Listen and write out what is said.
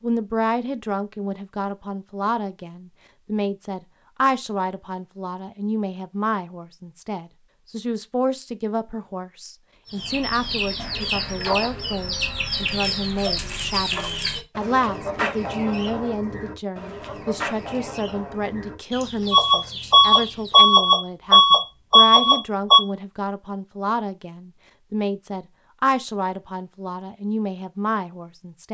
When the bride had drunk and would have got upon Falada again, the maid said, "I shall ride upon Falada, and you may have my horse instead." So she was forced to give up her horse, and soon afterwards to take off her royal clothes and put on her maid's shabby one. At last, as they drew near the end of the journey, this treacherous servant threatened to kill her mistress if she ever told anyone what had happened. The bride had drunk and would have got upon Falada again. The maid said, "I shall ride upon Falada, and you may have my horse instead."